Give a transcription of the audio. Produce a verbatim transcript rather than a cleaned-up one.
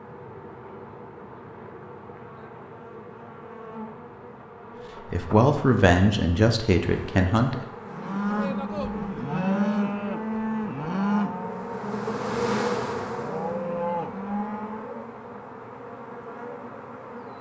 If wealth, revenge, and just hatred can hunt